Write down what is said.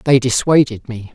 They dissuaded me.